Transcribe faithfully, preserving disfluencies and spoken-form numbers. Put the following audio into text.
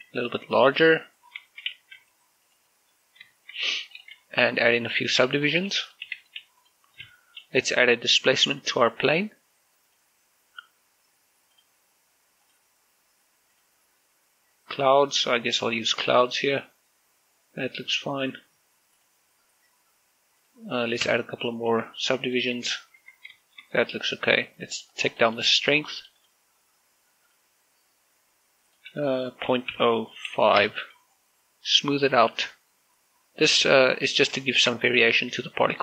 a little bit larger, and add in a few subdivisions. Let's add a displacement to our plane. Clouds, so I guess I'll use clouds here. That looks fine. Uh, let's add a couple of more subdivisions. That looks okay. Let's take down the strength. Uh, zero point zero five. Smooth it out. This uh, is just to give some variation to the particle.